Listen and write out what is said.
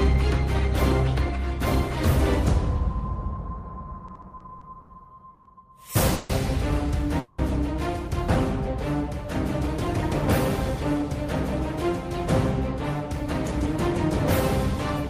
(no speech)